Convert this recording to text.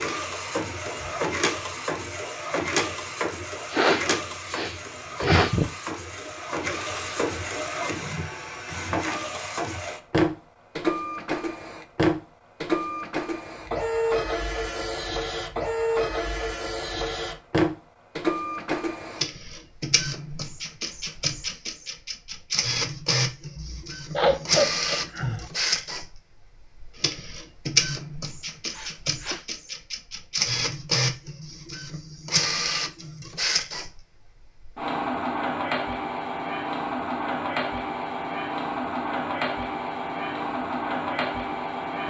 (no speech)